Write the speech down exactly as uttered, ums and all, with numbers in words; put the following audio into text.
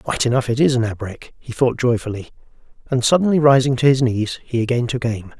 Right enough it is an abrek, he thought joyfully, and suddenly rising to his knees, he again took aim.